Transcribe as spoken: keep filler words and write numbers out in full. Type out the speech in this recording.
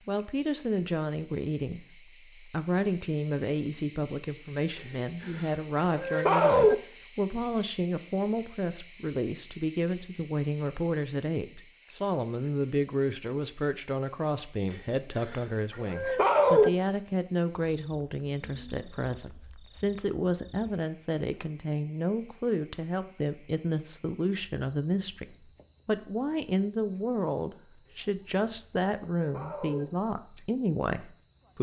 While Peterson and Johnny were eating, a writing team of A E C Public Information men who had arrived during the night were polishing a formal press release to be given to the waiting reporters at eight. Solomon, the big rooster, was perched on a crossbeam, head tucked under his wing. But the attic had no great holding interest at present, since it was evident that it contained no clue to help them in the solution of the mystery. But why in the world should just that room be locked anyway?